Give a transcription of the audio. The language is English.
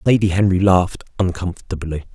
Lady Henry laughed uncomfortably.